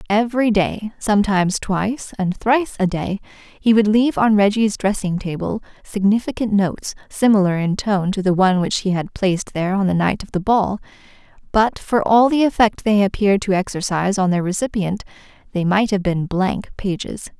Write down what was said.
Every day, sometimes twice and thrice a day, he would leave on Reggie's dressing table significant notes similar in tone to the one which he had placed there on the night of the ball, but for all the effect they appeared to exercise on their recipient, they might have been blank pages.